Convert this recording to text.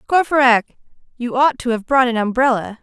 Courfeyrac, you ought to have brought an umbrella.